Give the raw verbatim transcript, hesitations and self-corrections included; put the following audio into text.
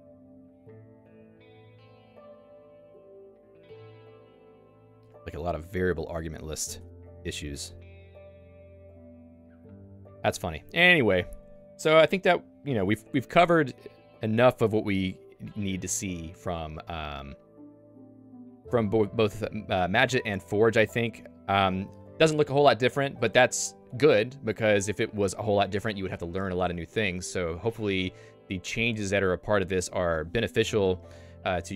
Like a lot of variable argument list issues. That's funny. Anyway, so I think that, you know, we've we've covered enough of what we need to see from um, from bo both uh, Magit and Forge, I think. Um, doesn't look a whole lot different, but that's good, because if it was a whole lot different, you would have to learn a lot of new things. So hopefully the changes that are a part of this are beneficial uh, to